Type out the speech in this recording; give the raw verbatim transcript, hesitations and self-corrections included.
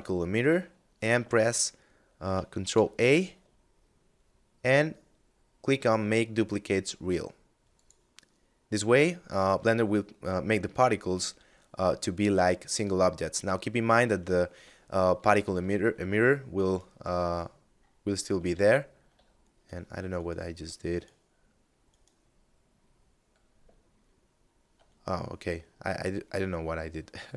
calorimeter and press uh, Control A and click on Make Duplicates Real. This way, uh, Blender will uh, make the particles uh, to be like single objects. Now keep in mind that the uh, particle emitter, emitter will uh, will still be there, and I don't know what I just did. Oh, okay. I, I, I don't know what I did.